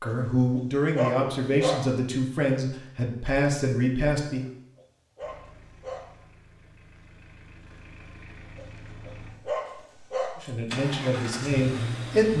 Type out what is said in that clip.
who, during the observations of the two friends, had passed and repassed the... and had mention of his name, it